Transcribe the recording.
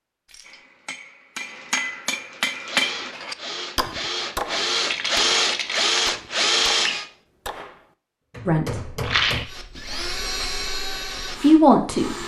Rent. If you want to,